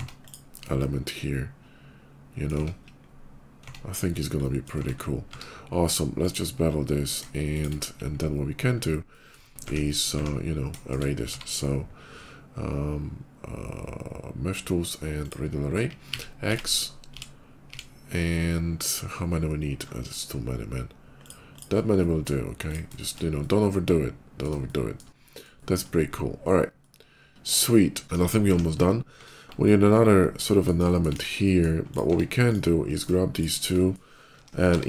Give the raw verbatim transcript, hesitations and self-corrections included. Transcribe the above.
element here, you know. I think it's gonna be pretty cool. Awesome. Let's just bevel this, and and then what we can do is uh, you know, array this. So um, uh, mesh tools and radial array X, and how many we need? Oh, that's too many, man. That many will do. Okay, just, you know, don't overdo it. Don't overdo it. That's pretty cool. All right, sweet. And I think we're almost done. We need another sort of an element here, but what we can do is grab these two and